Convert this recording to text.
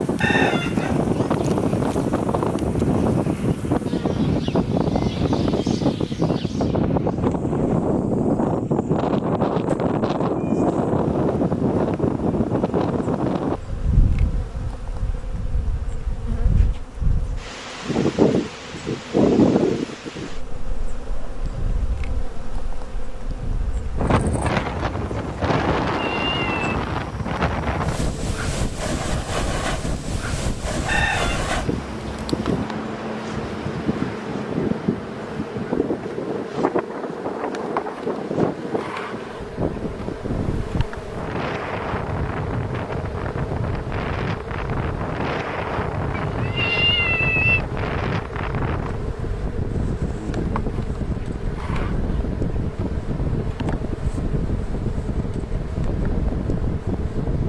(no speech)